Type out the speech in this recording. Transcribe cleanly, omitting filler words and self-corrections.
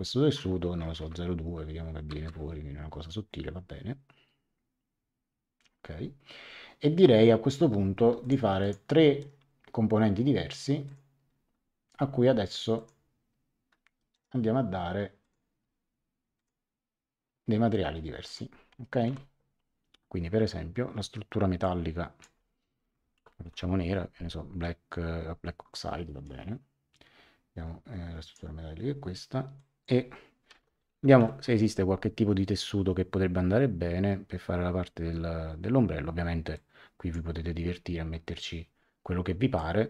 Questo tessuto, non lo so, 0,2, vediamo che viene fuori, quindi una cosa sottile, va bene. Ok. E direi a questo punto di fare 3 componenti diversi a cui adesso andiamo a dare dei materiali diversi, ok? Quindi per esempio la struttura metallica la facciamo nera, che ne so, black oxide, va bene. Vediamo, la struttura metallica è questa, e vediamo se esiste qualche tipo di tessuto che potrebbe andare bene per fare la parte dell'ombrello. Ovviamente qui vi potete divertire a metterci quello che vi pare.